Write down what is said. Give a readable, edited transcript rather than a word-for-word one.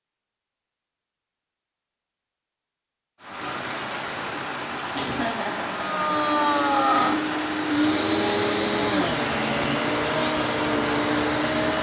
(no speech)